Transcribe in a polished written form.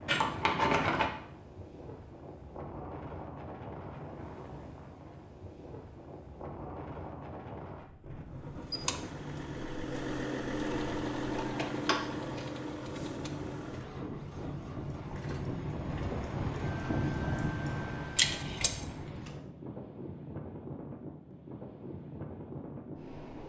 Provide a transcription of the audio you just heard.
(no speech)